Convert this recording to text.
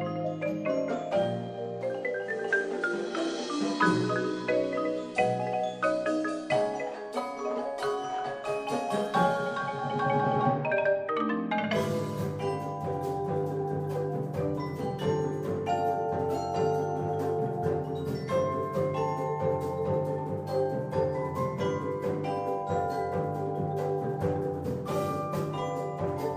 (no speech)